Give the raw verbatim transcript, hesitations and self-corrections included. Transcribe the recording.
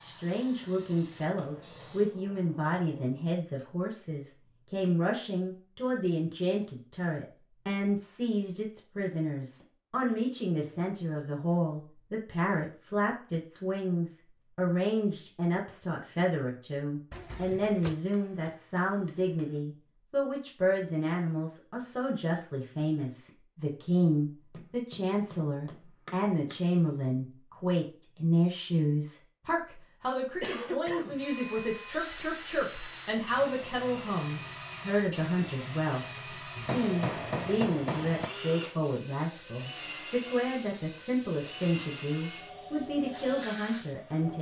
Strange-looking fellows with human bodies and heads of horses came rushing toward the enchanted turret and seized its prisoners. On reaching the center of the hall, the parrot flapped its wings, arranged an upstart feather or two, and then resumed that solemn dignity for which birds and animals are so justly famous. The king, the chancellor, and the chamberlain quaked in their shoes. Hark! How the cricket joins the music with its chirp, chirp, chirp, and how the kettle hums. Heard of the hunters well. King, being a direct, straightforward rascal, declared that the simplest thing to do would be to kill the hunter and take